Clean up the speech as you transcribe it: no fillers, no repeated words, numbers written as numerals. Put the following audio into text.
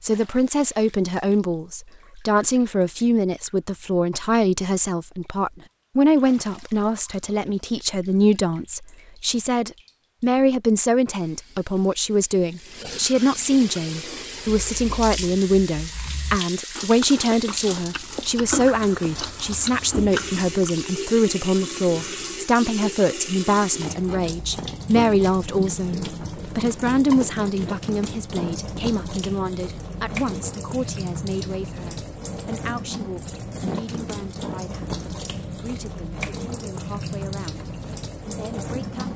So the princess opened her own balls, dancing for a few minutes with the floor entirely to herself and partner. When I went up and asked her to let me teach her the new dance, she said Mary had been so intent upon what she was doing, she had not seen Jane, who was sitting quietly in the window, and, when she turned and saw her, she was so angry she snatched the note from her bosom and threw it upon the floor, stamping her foot in embarrassment and rage. Mary laughed also. But as Brandon was handing Buckingham his blade, came up and demanded. At once the courtiers made way for her, and out she walked, leading Brandon by the hand, greeted them until they were halfway around, and then a great clap